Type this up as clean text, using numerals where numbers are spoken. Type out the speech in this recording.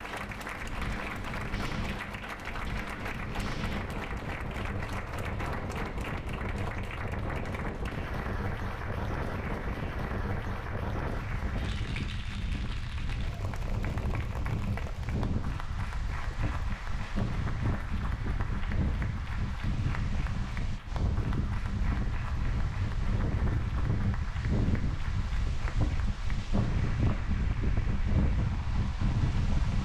(no speech)